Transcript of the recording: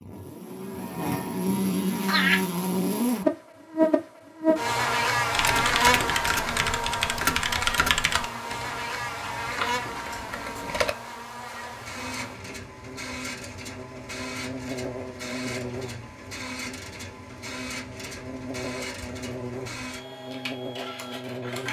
(no speech)